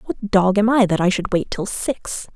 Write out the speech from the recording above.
What dog am I that I should wait till 6?